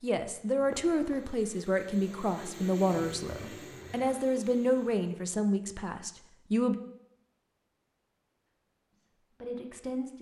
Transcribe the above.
Yes, there are 2 or 3 places where it can be crossed when the water is low. And as there has been no rain for some weeks past, you will... But it extends to